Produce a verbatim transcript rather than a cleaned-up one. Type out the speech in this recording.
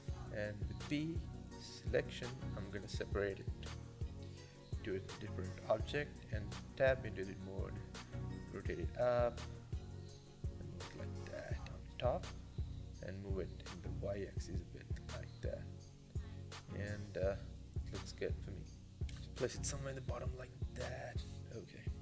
and with P selection I'm going to separate it to a different object and tap into the mode, rotate it up and move it like that on top, and move it in the Y axis a bit like that, and uh, it looks good for me. Place it somewhere in the bottom like that. Okay.